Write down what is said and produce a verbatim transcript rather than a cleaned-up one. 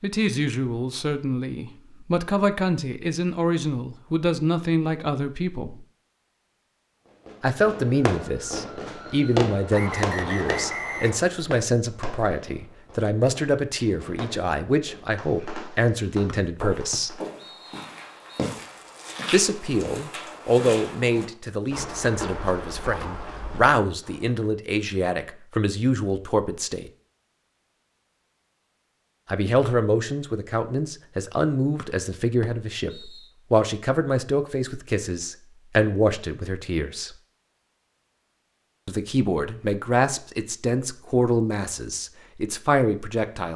It is usual, certainly, but Cavalcanti is an original who does nothing like other people. I felt the meaning of this, even in my then tender years, and such was my sense of propriety that I mustered up a tear for each eye, which, I hope, answered the intended purpose. This appeal, although made to the least sensitive part of his frame, roused the indolent Asiatic from his usual torpid state. I beheld her emotions with a countenance as unmoved as the figurehead of a ship, while she covered my stoic face with kisses and washed it with her tears. The keyboard may grasp its dense chordal masses, its fiery projectiles,